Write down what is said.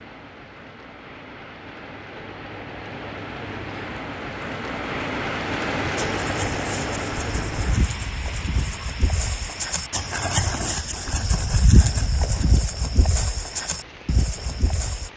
(no speech)